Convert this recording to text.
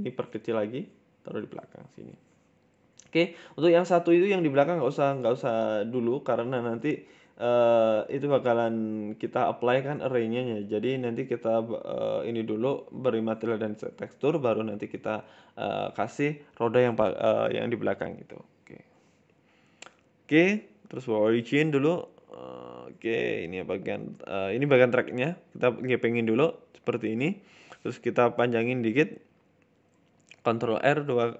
Ini perkecil lagi, taruh di belakang sini. Oke, untuk yang satu itu yang di belakang nggak usah dulu, karena nanti itu bakalan kita apply kan array-nya. Jadi nanti kita ini dulu beri material dan tekstur, baru nanti kita kasih roda yang di belakang itu. Oke, terus origin dulu. Oke, ini bagian tracknya kita gepengin dulu seperti ini. Terus kita panjangin dikit, Ctrl R